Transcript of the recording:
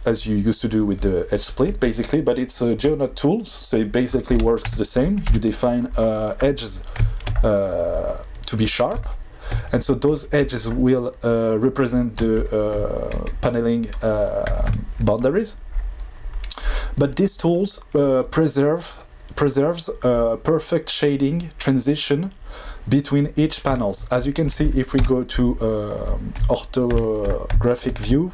as you used to do with the edge split, basically, but it's a GeoNode tool, so it basically works the same. You define edges to be sharp, and so those edges will represent the paneling boundaries. But these tools preserves perfect shading transition between each panels. As you can see, if we go to orthographic view,